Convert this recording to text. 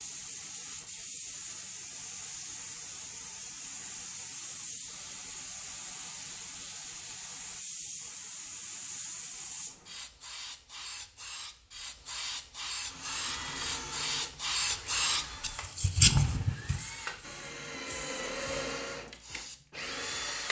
(no speech)